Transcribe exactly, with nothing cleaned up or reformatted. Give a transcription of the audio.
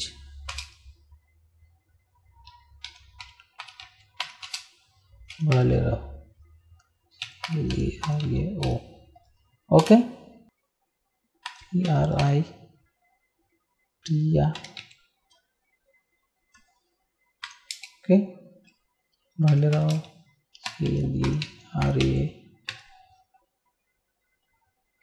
Valero V R A O. Okay, P R I T A. Okay, Valero V R A